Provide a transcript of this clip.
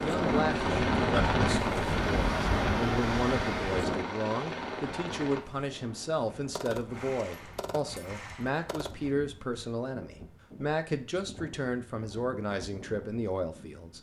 On the left weapons. And when one of the boys did wrong, the teacher would punish himself instead of the boy. Also, Mac was Peter's personal enemy. Mac had just returned from his organizing trip in the oil fields.